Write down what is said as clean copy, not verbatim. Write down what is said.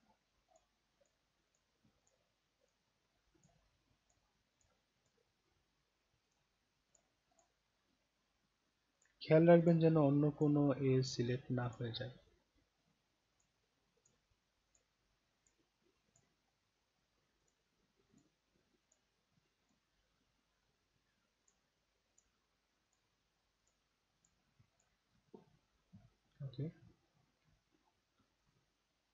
খেয়াল রাখবেন যেন অন্য কোনো এজ সিলেক্ট না হয়ে যায়। ওকে,